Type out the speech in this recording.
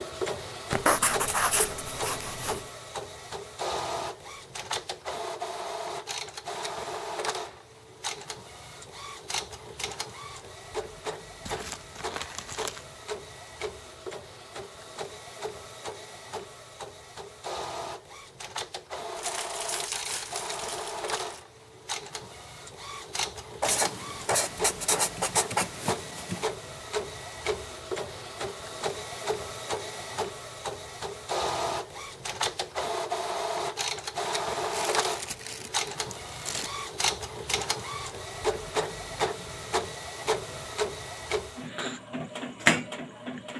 (no speech)